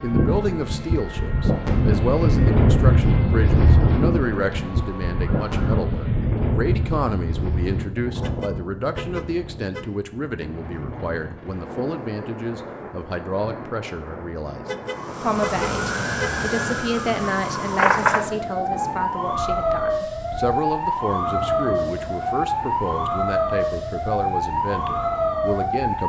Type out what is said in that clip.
In the building of steel ships, as well as in the construction of bridges and other erections demanding much metalwork, great economies will be introduced by the reduction of the extent to which riveting will be required when the full advantages of hydraulic pressure are realized. Palmer begged. He disappeared that night, and later Sissy told his father what she had done. Several of the forms of screw which were first proposed when that type of propeller was invented will again come